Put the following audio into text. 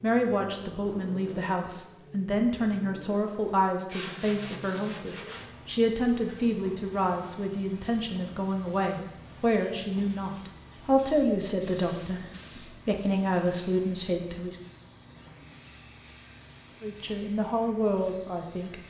Mary watched the boatman leave the house, and then turning her sorrowful eyes to the face of her hostess, she attempted feebly to rise, with the intention of going away, where she knew not. "I'll tell you," said the Doctor, beckoning over Sludin's head to his creature in the whole world, I think.